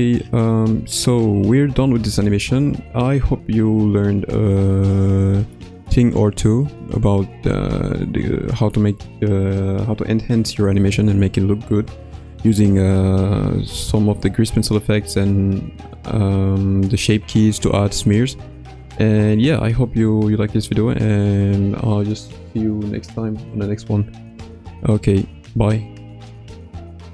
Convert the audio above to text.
So we're done with this animation. I hope you learned a thing or two about how to enhance your animation and make it look good using some of the grease pencil effects and the shape keys to add smears. And yeah, I hope you like this video, and I'll just see you next time on the next one. Okay, bye.